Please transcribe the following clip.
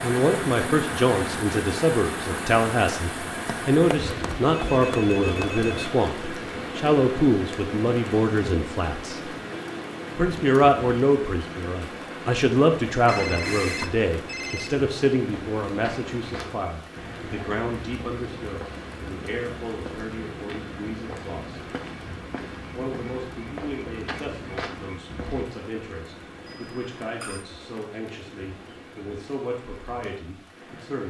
On one of my first jaunts into the suburbs of Tallahassee, I noticed, not far from the road, a bit of swamp, shallow pools with muddy borders and flats. Prince Murat or no Prince Murat, I should love to travel that road today, instead of sitting before a Massachusetts fire, with the ground deep under snow, and the air full of 30 or 40 degrees of frost. One of the most conveniently accessible of those points of interest, with which guidebooks so anxiously and with so much propriety concern